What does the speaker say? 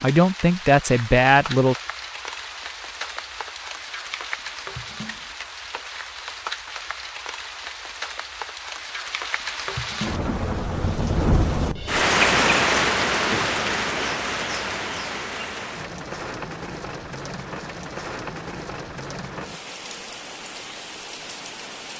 I don't think that's a bad little...